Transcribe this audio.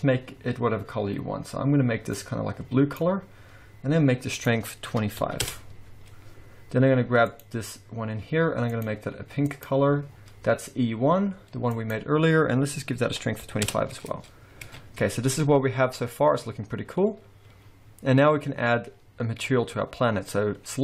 make it whatever color you want. So I'm going to make this kind of like a blue color, and then make the strength 25. Then I'm going to grab this one in here, and I'm going to make that a pink color. That's E1, the one we made earlier, and let's just give that a strength of 25 as well. Okay, so this is what we have so far. It's looking pretty cool. And now we can add a material to our planet. So